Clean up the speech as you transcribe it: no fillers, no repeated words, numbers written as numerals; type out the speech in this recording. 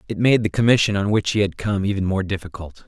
It made the commission on which he had come even more difficult.